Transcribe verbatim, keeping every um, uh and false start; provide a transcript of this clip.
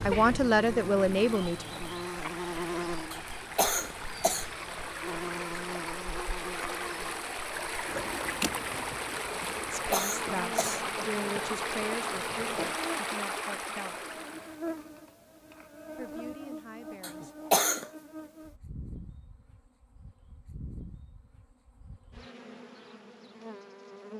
I want a letter that will enable me to... Spanish Mass, during which his prayers were frequent, if not heartfelt. Her beauty and high bearings.